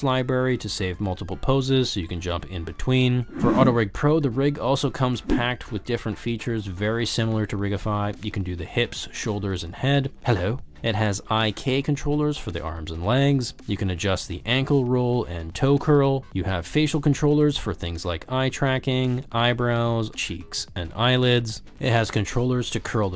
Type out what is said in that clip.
library to save multiple poses so you can jump in between. For Autorig Pro, the rig also comes packed with different features very similar to Rigify. You can do the hips, shoulders, and head. Hello. It has IK controllers for the arms and legs. You can adjust the ankle roll and toe curl. You have facial controllers for things like eye tracking, eyebrows, cheeks, and eyelids. It has controllers to curl the